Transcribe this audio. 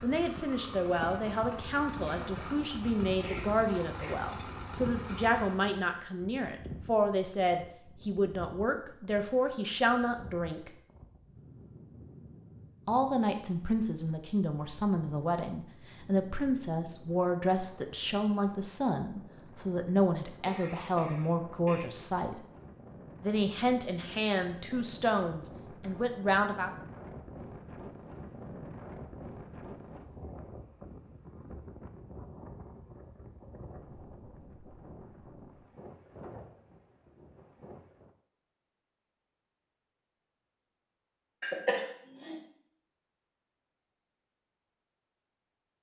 When they had finished their well, they held a council as to who should be made the guardian of the well, so that the jackal might not come near it; for, they said, he would not work, therefore he shall not drink. All the knights and princes in the kingdom were summoned to the wedding, and the princess wore a dress that shone like the sun, so that no one had ever beheld a more gorgeous sight. Then he hent in hand 2 stones, and went round about